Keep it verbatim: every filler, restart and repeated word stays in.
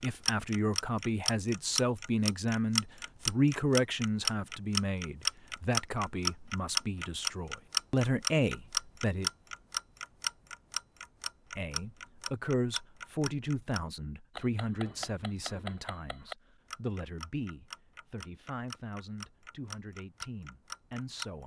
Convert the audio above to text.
If after your copy has itself been examined, three corrections have to be made, that copy must be destroyed. Letter A, that is, A, occurs forty-two thousand three hundred seventy-seven times, the letter B, thirty-five thousand two hundred eighteen, and so on.